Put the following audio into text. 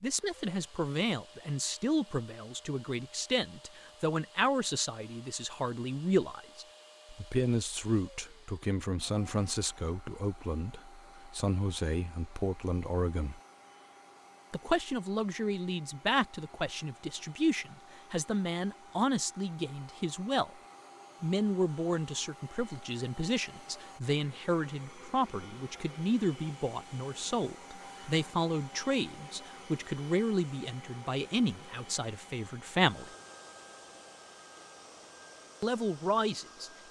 This method has prevailed, and still prevails to a great extent, though in our society this is hardly realized. The pianist's route took him from San Francisco to Oakland, San Jose, and Portland, Oregon. The question of luxury leads back to the question of distribution. Has the man honestly gained his wealth? Men were born to certain privileges and positions. They inherited property which could neither be bought nor sold. They followed trades which could rarely be entered by any outside a favored family. The level rises.